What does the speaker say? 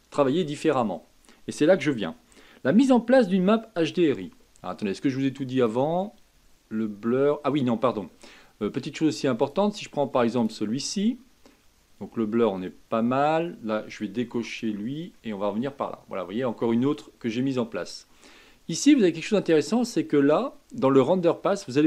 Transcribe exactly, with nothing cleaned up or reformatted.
travailler différemment. Et c'est là que je viens. La mise en place d'une map H D R I. Alors, attendez, est-ce que je vous ai tout dit avant? Le blur... Ah oui, non, pardon. Euh, petite chose aussi importante, si je prends par exemple celui-ci, donc le blur, on est pas mal. Là, je vais décocher lui et on va revenir par là. Voilà, vous voyez, encore une autre que j'ai mise en place. Ici, vous avez quelque chose d'intéressant, c'est que là, dans le render pass, vous allez